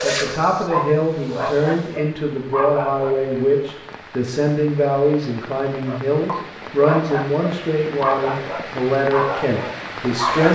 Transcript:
At the top of the hill he turned into the broad highway which, descending valleys and climbing hills, runs in one straight line, the letter Kent. His strength